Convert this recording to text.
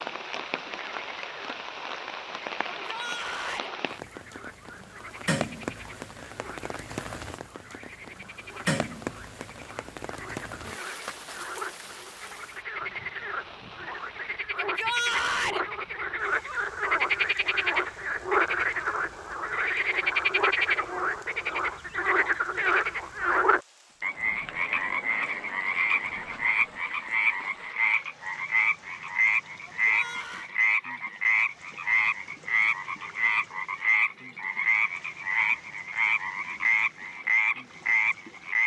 (no speech)